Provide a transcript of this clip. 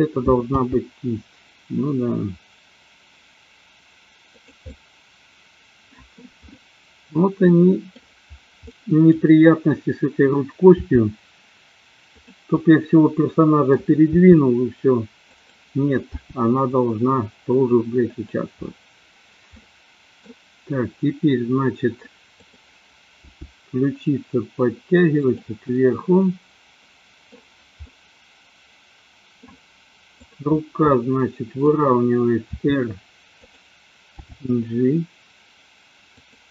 Это должна быть кисть. Ну да. Вот они неприятности с этой ручкостью. Только я всего персонажа передвинул и все. Нет, она должна тоже здесь участвовать. Так, теперь, значит, ключица подтягивается кверху. Рука, значит, выравнивает RG.